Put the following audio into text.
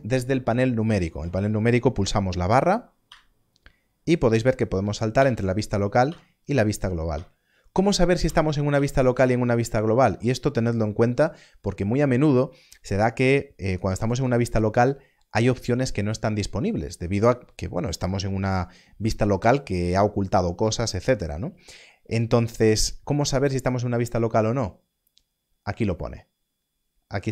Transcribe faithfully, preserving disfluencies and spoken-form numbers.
desde el panel numérico. En el panel numérico pulsamos la barra y podéis ver que podemos saltar entre la vista local y la vista global. ¿Cómo saber si estamos en una vista local y en una vista global? Y esto tenedlo en cuenta porque muy a menudo se da que eh, cuando estamos en una vista local hay opciones que no están disponibles debido a que, bueno, estamos en una vista local que ha ocultado cosas, etcétera, ¿no? Entonces, ¿cómo saber si estamos en una vista local o no? Aquí lo pone.